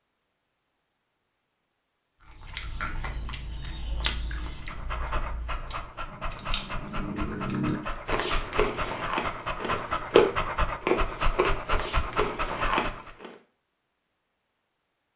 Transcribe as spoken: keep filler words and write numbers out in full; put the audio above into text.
(no speech)